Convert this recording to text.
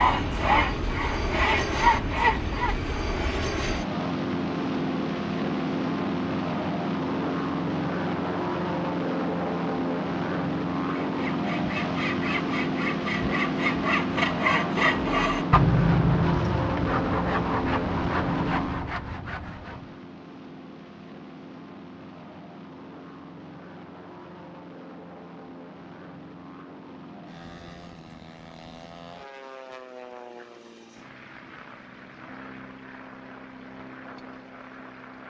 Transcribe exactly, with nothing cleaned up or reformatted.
(no speech)